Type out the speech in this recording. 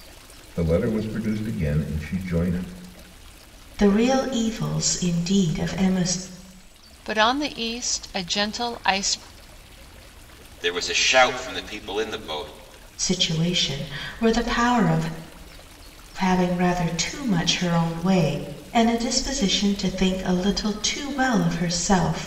The letter was produced again, and she joined. The real evils, indeed, of Emma's. But on the east, a gentle ice. There was a shout from the people in the boat. Situation where the power of having rather too much her own way, and a disposition to think a little too well of herself,